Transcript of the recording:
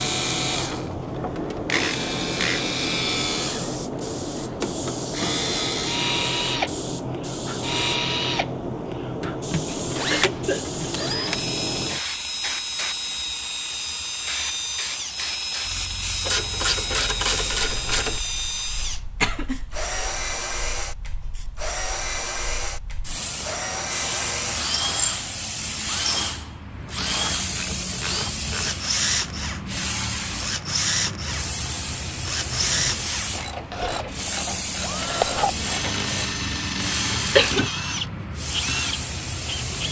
(no speech)